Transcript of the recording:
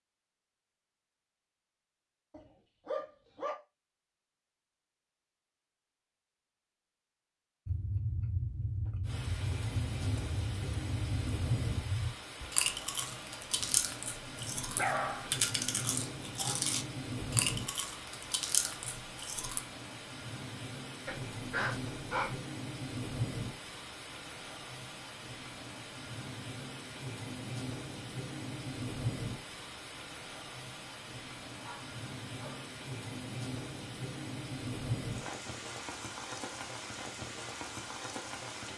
(no speech)